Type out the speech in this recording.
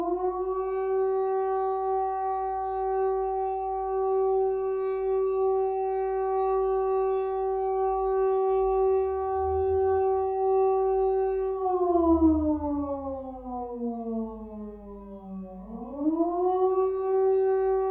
(no speech)